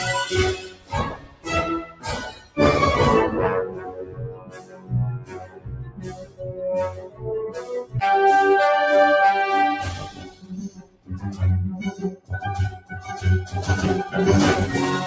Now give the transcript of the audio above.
(no speech)